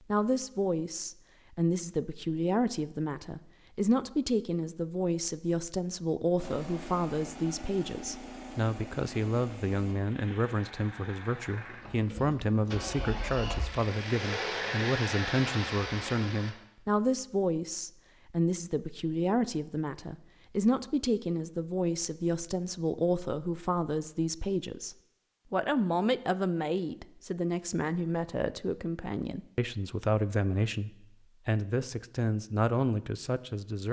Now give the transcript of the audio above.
Now this voice, and this is the peculiarity of the matter, is not to be taken as the voice of the ostensible author who fathers these pages. Now because he loved the young man and reverenced him for his virtue, he informed him of the secret charge his father had given, and what his intentions were concerning him. Now this voice, and this is the peculiarity of the matter, is not to be taken as the voice of the ostensible author who fathers these pages. "What a marmot of a maid," said the next man who met her to a companion. "Patience without examination, and this extends not only to such as deserve